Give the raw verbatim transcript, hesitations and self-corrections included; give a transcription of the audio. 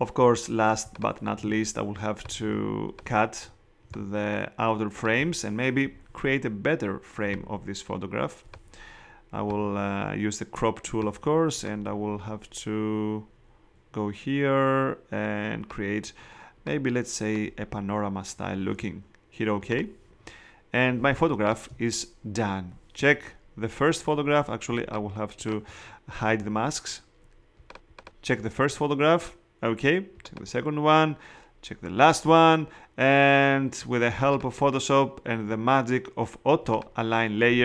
Of course, last but not least, I will have to cut the outer frames and maybe create a better frame of this photograph. I will uh, use the crop tool, of course, and I will have to go here and create maybe, let's say, a panorama style looking. Hit OK. And my photograph is done. Check the first photograph. Actually, I will have to hide the masks. Check the first photograph. OK. Check the second one. Check the last one. And with the help of Photoshop and the magic of auto align layers,